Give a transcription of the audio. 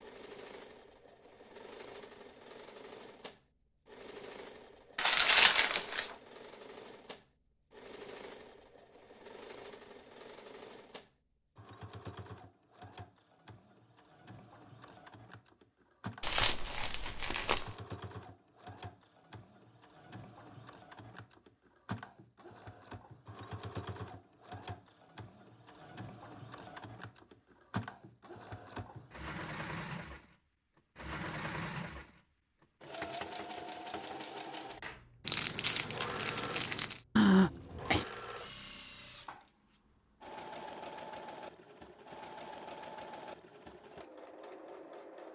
(no speech)